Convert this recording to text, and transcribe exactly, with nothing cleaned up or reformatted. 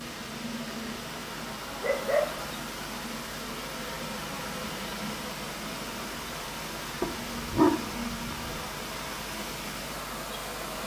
(no speech)